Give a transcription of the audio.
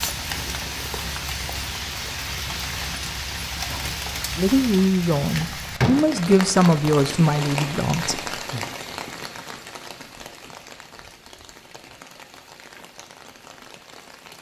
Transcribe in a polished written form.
Little you yawn. You must give some of yours to my lady dogs.